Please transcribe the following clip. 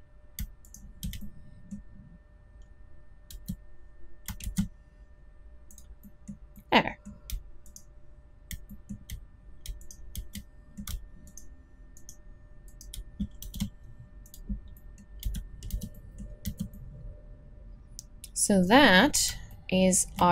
There. So that is our